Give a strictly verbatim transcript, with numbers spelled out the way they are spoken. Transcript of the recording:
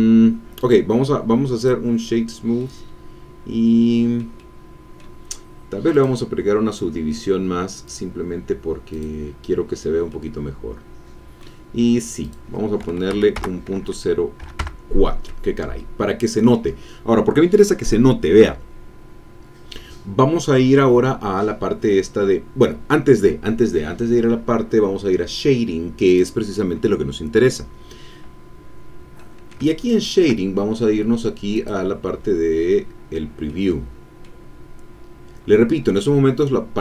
Mm, ok, vamos a, vamos a hacer un shade smooth y tal vez le vamos a aplicar una subdivisión más simplemente porque quiero que se vea un poquito mejor. Y sí, vamos a ponerle un punto cero cuatro, que caray, para que se note. Ahora, ¿por qué me interesa que se note? Vea, vamos a ir ahora a la parte esta de, bueno, antes de, antes de, antes de ir a la parte, vamos a ir a Shading, que es precisamente lo que nos interesa. Y aquí en Shading vamos a irnos aquí a la parte de el Preview. Le repito, en estos momentos la